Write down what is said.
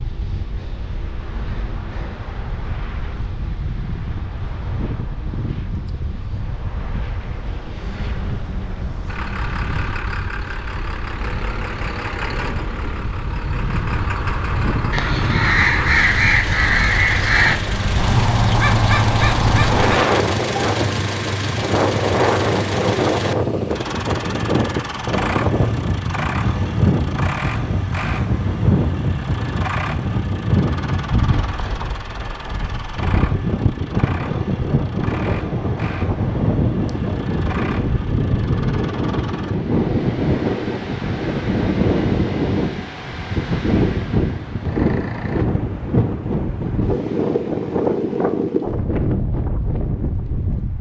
(no speech)